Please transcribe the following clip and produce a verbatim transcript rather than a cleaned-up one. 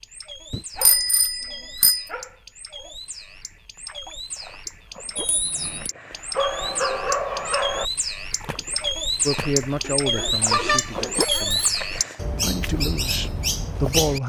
If he had much older from me, she could get some. Went to lose the ball.